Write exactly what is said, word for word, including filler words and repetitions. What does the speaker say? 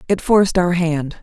It forced our hand.